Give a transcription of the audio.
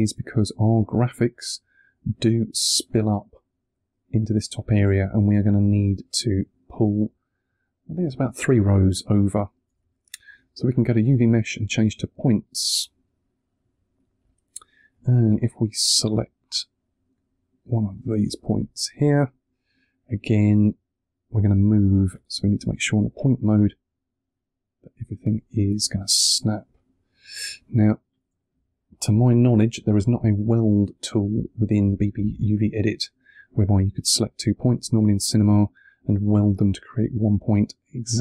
is because our graphics do spill up into this top area, and we are going to need to pull, I think it's about 3 rows over. So we can go to UV Mesh and change to points. And if we select one of these points here, again, we're going to move, so we need to make sure in the point mode that everything is going to snap. Now, to my knowledge, there is not a weld tool within BP UV Edit whereby you could select 2 points, normally in Cinema, and weld them to create 1 point exactly.